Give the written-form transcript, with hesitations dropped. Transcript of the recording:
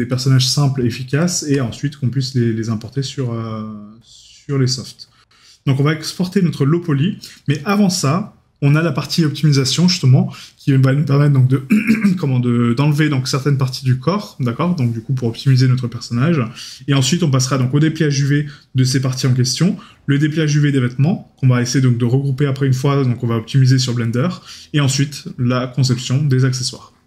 des personnages simples, efficaces, et ensuite qu'on puisse les importer sur les softs. Donc on va exporter notre low poly, mais avant ça, on a la partie optimisation justement qui va nous permettre donc d'enlever donc certaines parties du corps, d'accord, donc du coup pour optimiser notre personnage, et ensuite on passera donc au dépliage UV de ces parties en question, le dépliage UV des vêtements qu'on va essayer donc de regrouper après une fois, donc on va optimiser sur Blender, et ensuite la conception des accessoires.